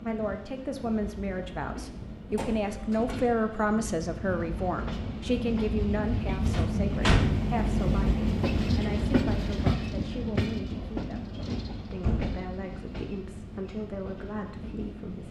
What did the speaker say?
My lord, take this woman's marriage vows. You can ask no fairer promises of her reform. She can give you none half so sacred, half so binding, and I see by her works that she will mean to keep them. They would bear legs of the imps until they were glad to flee from his